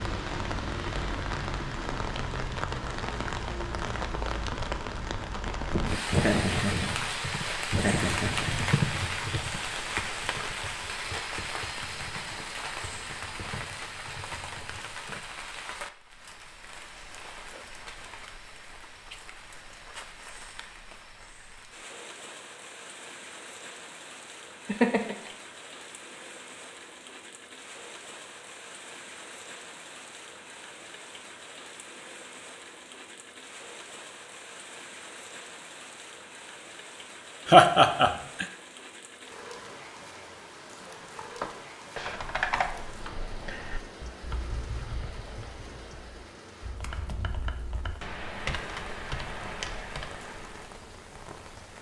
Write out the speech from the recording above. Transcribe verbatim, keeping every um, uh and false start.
Ha ha ha.